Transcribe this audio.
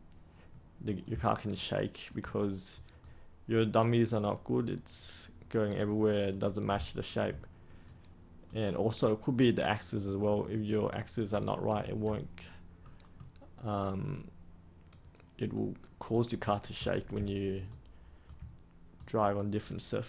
your car can shake because your dummies are not good. It's going everywhere, it doesn't match the shape. And also it could be the axles as well. If your axles are not right, it won't it will cause your car to shake when you drive on different surfaces.